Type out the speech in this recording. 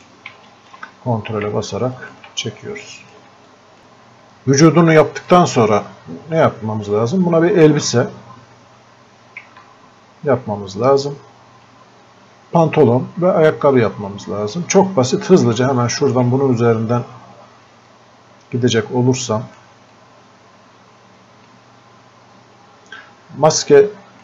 Kontrole basarak çekiyoruz. Vücudunu yaptıktan sonra ne yapmamız lazım? Buna bir elbise yapmamız lazım. Pantolon ve ayakkabı yapmamız lazım. Çok basit, hızlıca hemen şuradan bunun üzerinden gidecek olursam, maske